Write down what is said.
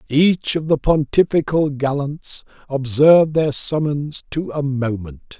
Each of the pontifical gallants observed their summons to a moment.